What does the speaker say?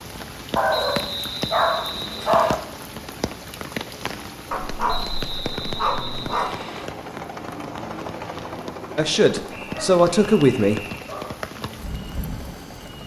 I should, so I took her with me.